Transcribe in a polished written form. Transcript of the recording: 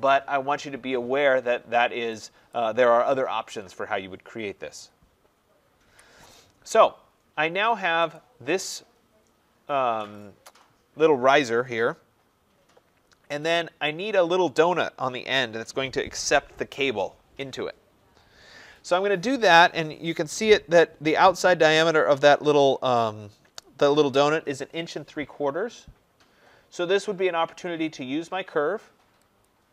but I want you to be aware that there are other options for how you would create this. So I now have this little riser here, and then I need a little donut on the end that's going to accept the cable into it. So I'm going to do that, and you can see it that the outside diameter of that little donut is 1 3/4 inches. So this would be an opportunity to use my curve